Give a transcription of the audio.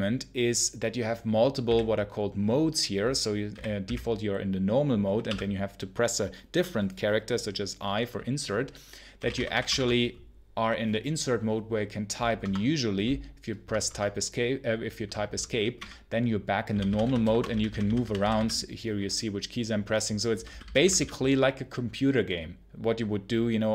is that you have multiple what are called modes here. So you default you're in the normal mode, and then you have to press a different character such as I for insert, that you actually are in the insert mode where you can type, and usually if you press type escape, then you're back in the normal mode and you can move around. So here you see which keys I'm pressing. So it's basically like a computer game, what you would do, you know,